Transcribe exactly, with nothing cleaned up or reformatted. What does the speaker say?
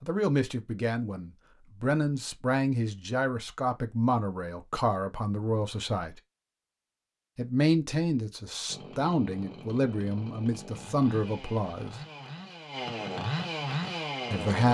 The real mischief began when Brennan sprang his gyroscopic monorail car upon the Royal Society. It maintained its astounding equilibrium amidst the thunder of applause. If the